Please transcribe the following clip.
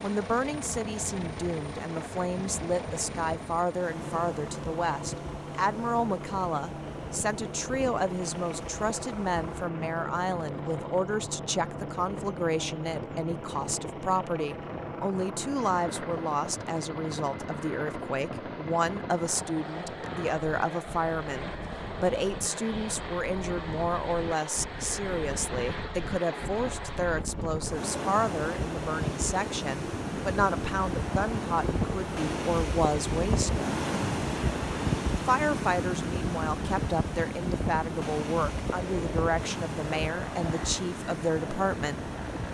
When the burning city seemed doomed and the flames lit the sky farther and farther to the west, Admiral McCulloch sent a trio of his most trusted men from Mare Island with orders to check the conflagration at any cost of property. Only 2 lives were lost as a result of the earthquake, one of a student, the other of a fireman. But 8 students were injured more or less seriously. They could have forced their explosives farther in the burning section, but not a pound of gun cotton could be or was wasted. Firefighters, meanwhile, kept up their indefatigable work under the direction of the mayor and the chief of their department.